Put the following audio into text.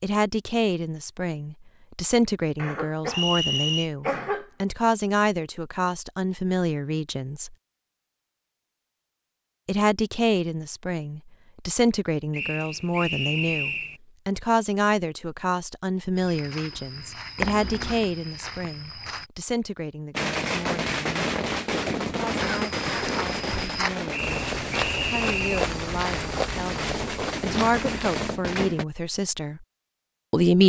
It had decayed in the spring, disintegrating the girls more than they knew, and causing either to accost unfamiliar regions. It had decayed in the spring, disintegrating the girls more than they knew, and causing either to accost unfamiliar regions. It had decayed in the spring, disintegrating the girls more than they knew, and causing either to accost unfamiliar regions. Helen knew and relied on to tell them, and Margaret hoped for a meeting with her sister. The